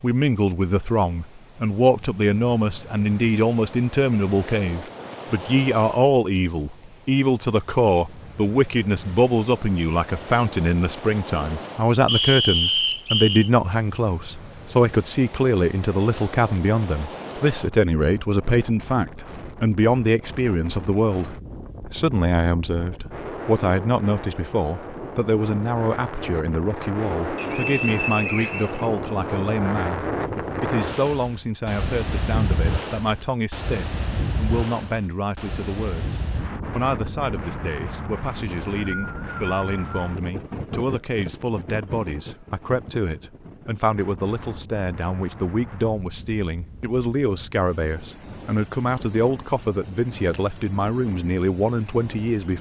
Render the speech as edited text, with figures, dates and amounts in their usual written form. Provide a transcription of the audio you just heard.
We mingled with the throng, and walked up the enormous and indeed almost interminable cave. But ye are all evil, evil to the core. The wickedness bubbles up in you like a fountain in the springtime. I was at the curtains, and they did not hang close, so I could see clearly into the little cavern beyond them. This, at any rate, was a patent fact, and beyond the experience of the world. Suddenly I observed, what I had not noticed before, that there was a narrow aperture in the rocky wall. Forgive me if my Greek doth halt like a lame man. It is so long since I have heard the sound of it that my tongue is stiff and will not bend rightly to the words. On either side of this dais were passages leading, Bilal informed me, to other caves full of dead bodies. I crept to it, and found it was the little stair down which the weak dawn was stealing. It was Leo's Scarabaeus, and had come out of the old coffer that Vinci had left in my rooms nearly 21 years before.